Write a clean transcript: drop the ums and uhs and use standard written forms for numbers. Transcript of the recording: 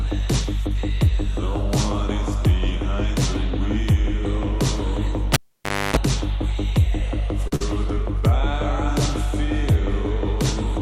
(no speech)